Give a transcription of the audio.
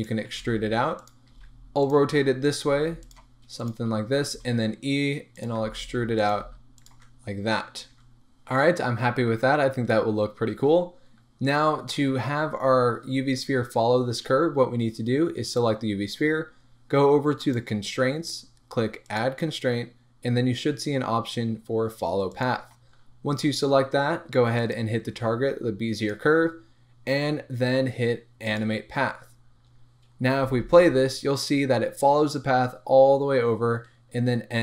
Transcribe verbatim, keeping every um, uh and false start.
You can extrude it out. I'll rotate it this way, something like this, and then E, and I'll extrude it out like that. All right, I'm happy with that. I think that will look pretty cool. Now, to have our U V sphere follow this curve, what we need to do is select the U V sphere, go over to the constraints, click Add Constraint, and then you should see an option for Follow Path. Once you select that, go ahead and hit the target, the Bezier curve, and then hit Animate Path. Now, if we play this, you'll see that it follows the path all the way over and then ends